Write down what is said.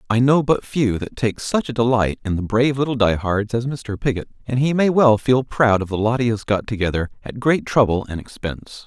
I know but few that take such a delight in the brave little diehards as Mr. Piggott, and he may well feel proud of the lot he has got together at great trouble and expense.